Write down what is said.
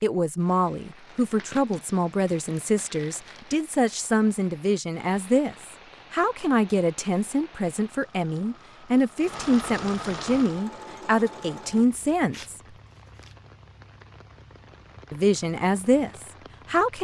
It was Molly, who for troubled small brothers and sisters did such sums in division as this. How can I get a 10-cent present for Emmy and a 15-cent one for Jimmy out of 18 cents? Division as this. How can